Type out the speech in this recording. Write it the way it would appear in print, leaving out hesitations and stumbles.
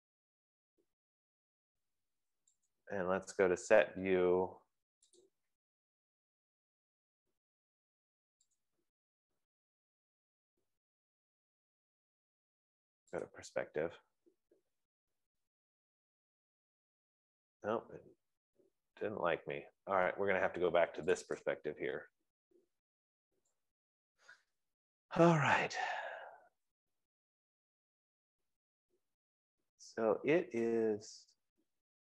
And let's go to set view. Go to perspective. Nope, it didn't like me. All right, we're gonna have to go back to this perspective here. All right. So it is